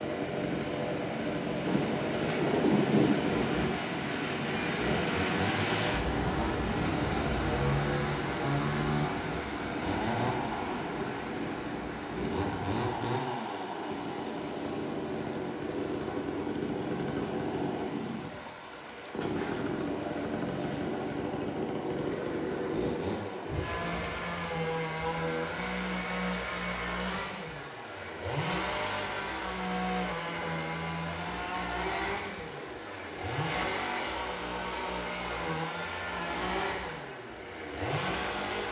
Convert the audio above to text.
(no speech)